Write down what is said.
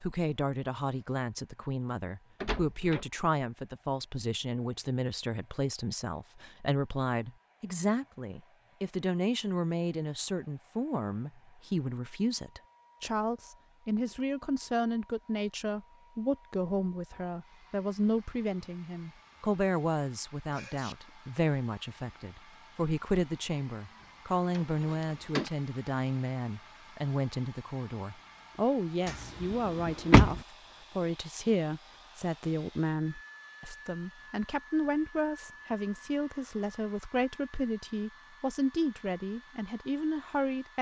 Fouquet darted a haughty glance at the Queen Mother, who appeared to triumph at the false position in which the minister had placed himself, and replied, "Exactly. If the donation were made in a certain form, he would refuse it." Charles, in his real concern and good nature, would go home with her. There was no preventing him. Colbert was, without doubt, very much affected, for he quitted the chamber, calling Bernouin to attend to the dying man, and went into the corridor. "Oh, yes, you are right enough, for it is here," said the old man. And Captain Wentworth, having sealed his letter with great rapidity, was indeed ready, and had even a hurried